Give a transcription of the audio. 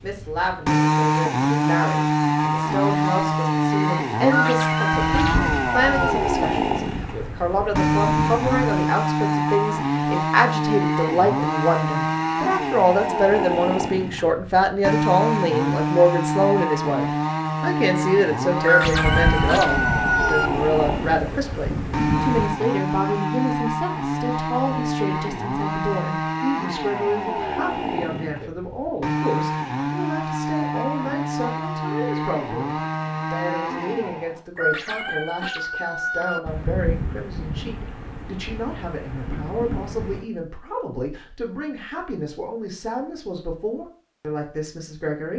Miss Lavendar was married, and the stone house was the scene of endless contemplation, planning and discussions, with Carlotta the Plump hovering on the outskirts of things in agitated delight and wonder. But after all, that's better than one of us being short and fat and the other tall and lean, like Morgan Sloane and his wife. I can't see that it's so terribly romantic at all, said Marilla rather crisply. 2 minutes later, Bobby McGinnis himself stood tall and straight just inside the door. Miss Greggory will have to be on hand for them all, of course. We'll have to stay all night several times, probably. Diana was leaning against the gray trunk, her lashes cast down on very crimson cheek. Did she not have it in her power, possibly even probably, to bring happiness where only sadness was before? Like this, Mrs. Greggory,